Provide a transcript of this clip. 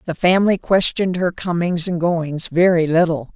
The family questioned her comings and goings very little.